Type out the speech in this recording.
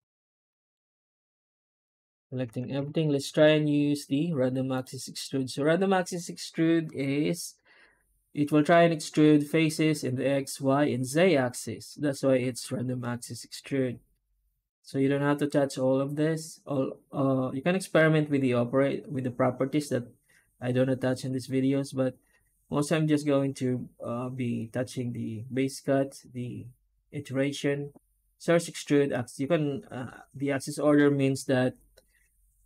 Selecting everything. Let's try and use the random axis extrude. So random axis extrude is, it will try and extrude faces in the X, Y, and Z axis. That's why it's random axis extrude. So you don't have to touch all of this. You can experiment with the properties that I don't attach in these videos, but mostly I'm just going to be touching the base cut, the iteration, source extrude axis. You can the axis order means that